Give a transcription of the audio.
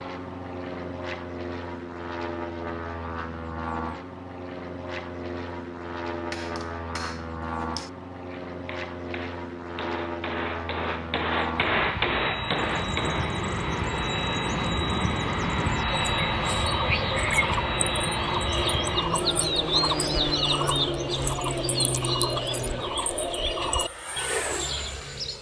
(no speech)